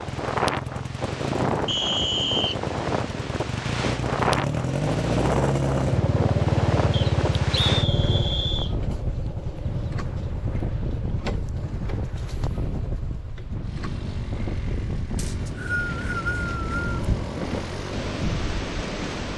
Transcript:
(no speech)